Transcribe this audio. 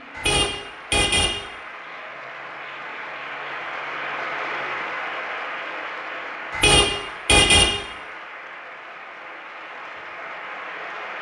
(no speech)